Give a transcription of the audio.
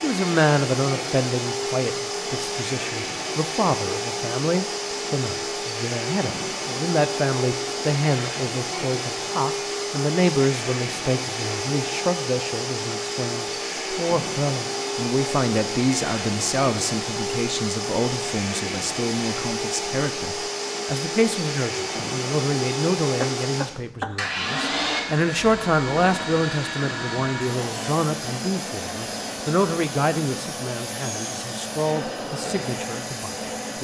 He was a man of an unoffending, quiet disposition, the father of the family, the head of it. In that family, the hen overflowed the cock, and the neighbors, when they spake of him, really shrugged their shoulders and exclaimed, "Poor fellow." And we find that these are themselves simplifications of older forms of a still more complex character. As the case was an urgent one, the notary made no delay in getting his papers in readiness, and in a short time the last will and testament of the wine dealer was drawn up and being formed, the notary guiding the sick man's hand as he scrawled his signature at the bottom.